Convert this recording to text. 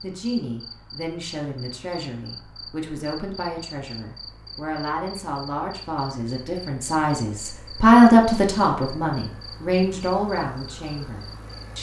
The genie then showed him the treasury, which was opened by a treasurer, where Aladdin saw large vases of different sizes, piled up to the top with money, ranged all round the chamber.